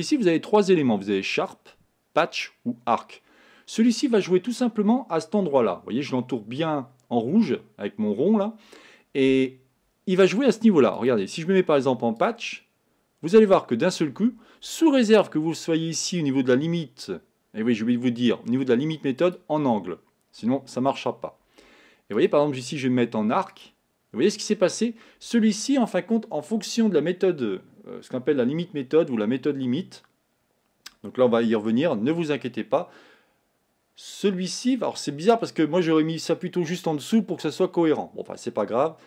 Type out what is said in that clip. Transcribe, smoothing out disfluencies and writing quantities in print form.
Ici, vous avez 3 éléments. Vous avez Sharp, Patch ou Arc. Celui-ci va jouer tout simplement à cet endroit-là. Vous voyez, je l'entoure bien en rouge avec mon rond là. Et il va jouer à ce niveau-là. Regardez, si je me mets par exemple en Patch, vous allez voir que d'un seul coup, sous réserve que vous soyez ici au niveau de la limite, et oui, je vais vous dire, au niveau de la limite méthode, en angle. Sinon, ça ne marchera pas. Et vous voyez, par exemple, ici, je vais me mettre en arc. Vous voyez ce qui s'est passé? Celui-ci, en fin de compte, en fonction de la méthode, ce qu'on appelle la limite méthode ou la méthode limite, donc là, on va y revenir, ne vous inquiétez pas. Celui-ci, alors c'est bizarre parce que moi, j'aurais mis ça plutôt juste en dessous pour que ça soit cohérent. Bon, enfin, c'est pas grave.